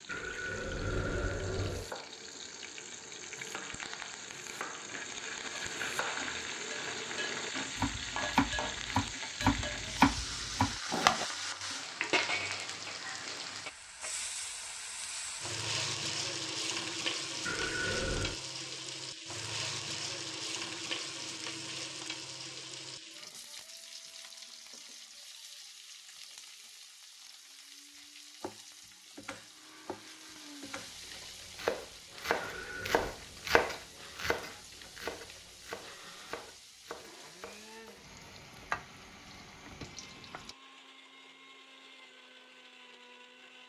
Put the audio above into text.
(no speech)